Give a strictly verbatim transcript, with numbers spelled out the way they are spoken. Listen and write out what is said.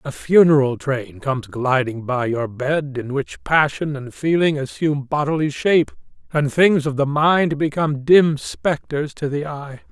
A funeral train comes gliding by your bed, in which passion and feeling assume bodily shape, and things of the mind become dim spectres to the eye.